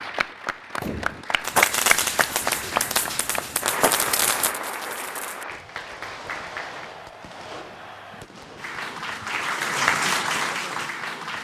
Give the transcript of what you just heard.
(no speech)